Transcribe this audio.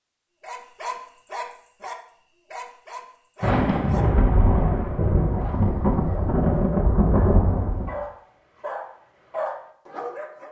(no speech)